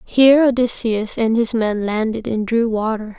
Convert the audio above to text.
Here Odysseus and his men landed and drew water.